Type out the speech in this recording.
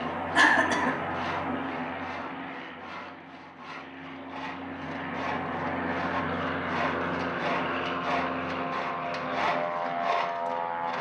(no speech)